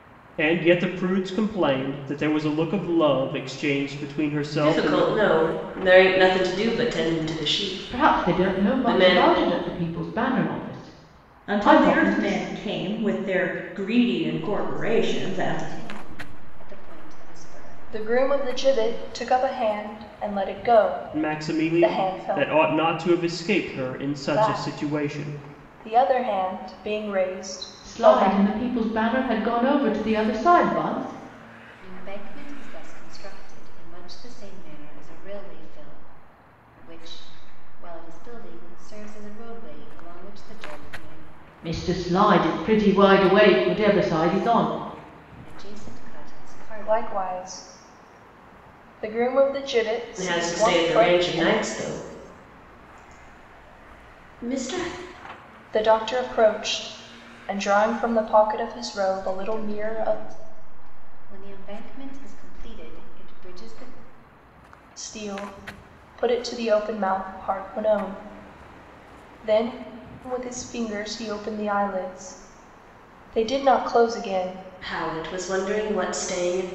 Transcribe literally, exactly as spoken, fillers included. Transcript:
And yet the prudes complained that there was a look of love exchanged between herself Difficult, and... Difficult, no. There ain't nothing to do but tending to the sheep. Perhaps they don't know much about it at the People's Banner Office. Until the Earthmen came with their greedy incorporations and... The groom of the gibbet took up a hand and let it go. Maximilian, the hand fell. That ought not to have escaped her in such back. a situation. The other hand, being raised... Slide and the People's Banner had gone over to the other side once. The embankment is thus constructed in much the same manner as a railway fill, which, while it is building, serves as a roadway along which the dirt is made. Mister Slide is pretty wide awake, whatever side he's on. Adjacent cut is carved. Likewise, the groom of the gibbet has to stay at the range of nights, though. Mister The doctor approached, and drawing from the pocket of his robe a little mirror of... When the embankment is completed, it bridges the... steel, put it to the open mouth of Hardquanonne. Then, with his fingers, he opened the eyelids. They did not close again. Howlet was wondering what staying